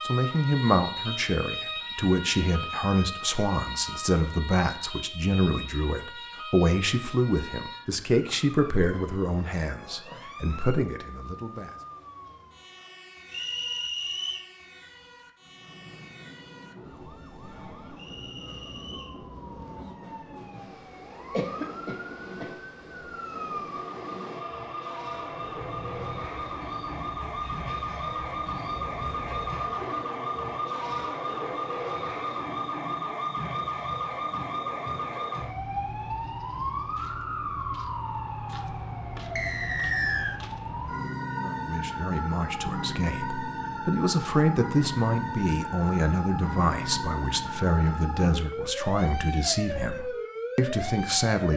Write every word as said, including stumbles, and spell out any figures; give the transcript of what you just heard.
So making him mount her chariot, to which she had harnessed swans instead of the bats which generally drew it, away she flew with him. This cake she prepared with her own hands, and putting it in a little basket, very much to escape, but he was afraid that this might be only another device by which the fairy of the desert was trying to deceive him. He began to think sadly